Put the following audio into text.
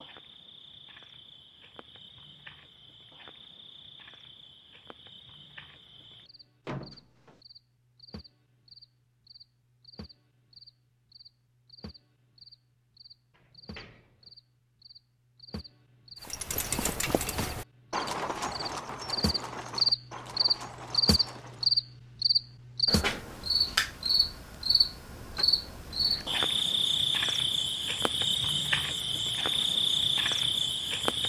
(no speech)